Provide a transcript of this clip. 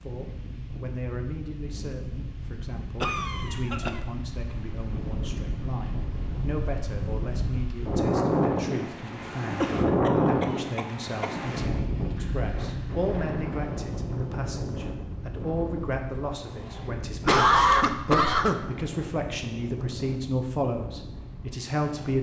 For when they are immediately certain, for example, between 2 points there can be only one straight line, no better or less immediate test of their truth can be found than that which they themselves contain and express. All men neglect it in the passage, and all regret the loss of it when 'tis past, but, because reflection neither precedes nor follows, it is held to be a